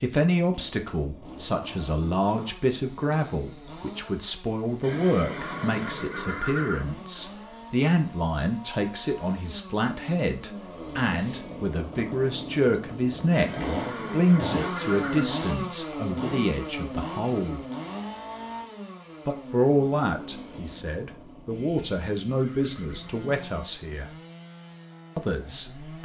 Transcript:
If any obstacle, such as a large bit of gravel which would spoil the work, makes its appearance, the Ant lion takes it on his flat head, and, with a vigorous jerk of his neck, flings it to a distance over the edge of the hole. "But for all that," he said, "the water has no business to wet us here." Others,